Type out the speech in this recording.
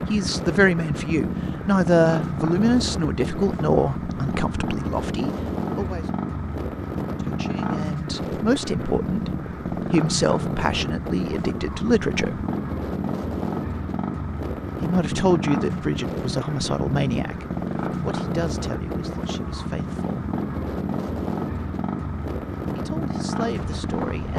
Here's the very man for you. Neither voluminous, nor difficult, nor uncomfortably lofty. Always touching and, most important, himself passionately addicted to literature. He might have told you that Bridget was a homicidal maniac. What he does tell you is that she was faithful. He told his slave the story,